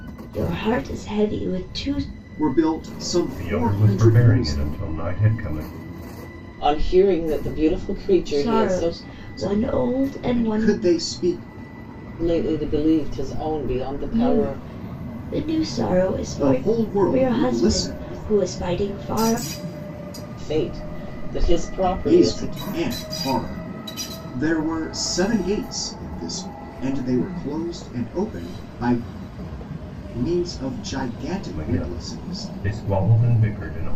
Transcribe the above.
Your heart is heavy with two... Were built some 400 was preparing it until night had come. On hearing that the beautiful creature Sorrows, one old and one... Could they speak? Lately they believed his own beyond the power. The new sorrow is for your husband, who is fighting far. Fate, that his property is... and horror. There were 7 gates in this, and they were closed and opened by means of gigantic windlasses. They squabbled and bickered and